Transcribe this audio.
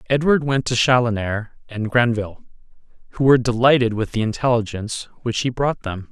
Edward went to Challoner and Granville, who were delighted with the intelligence which he brought them.